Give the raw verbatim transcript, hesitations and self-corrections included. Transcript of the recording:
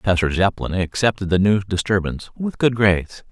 Pastor Zeppelin accepted the new disturbance with good grace.